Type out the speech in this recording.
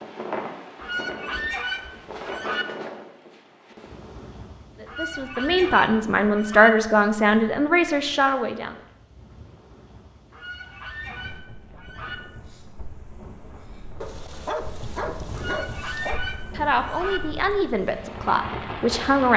This was the main thought in his mind when the starter's gong sounded and the racers shot away down the cut off only the uneven bits of cloth which hung around